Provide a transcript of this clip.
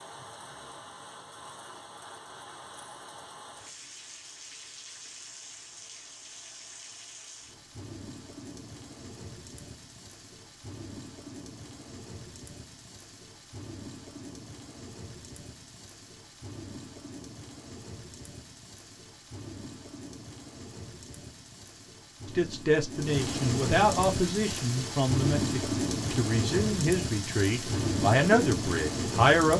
Its destination without opposition from the Mexicans, to resume his retreat by another bridge higher up